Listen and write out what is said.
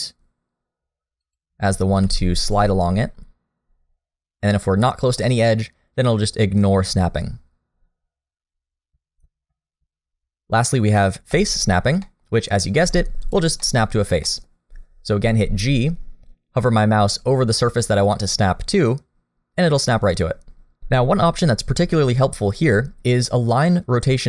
as the one to slide along it. And then if we're not close to any edge, then it'll just ignore snapping. Lastly, we have face snapping, which, as you guessed it, will just snap to a face. So again, hit G, hover my mouse over the surface that I want to snap to, and it'll snap right to it. Now, one option that's particularly helpful here is align rotation